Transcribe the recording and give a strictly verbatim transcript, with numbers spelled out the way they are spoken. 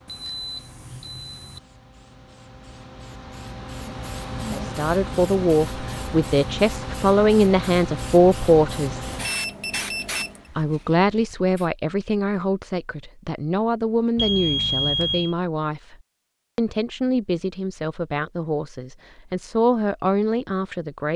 They started for the wharf, with their chests following in the hands of four porters. I will gladly swear by everything I hold sacred, that no other woman than you shall ever be my wife. He intentionally busied himself about the horses, and saw her only after the great